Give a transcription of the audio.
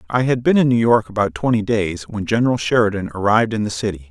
I had been in New York about 20 days when General Sheridan arrived in the city.